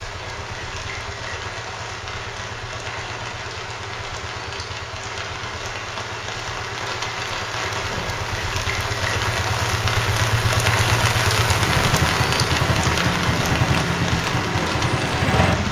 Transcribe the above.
(no speech)